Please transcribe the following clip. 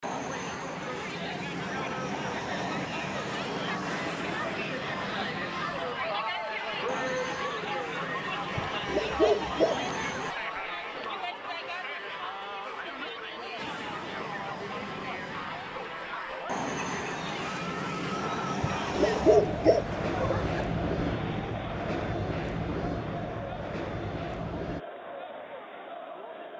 (no speech)